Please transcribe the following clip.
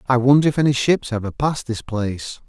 I wonder if any ships ever pass this place.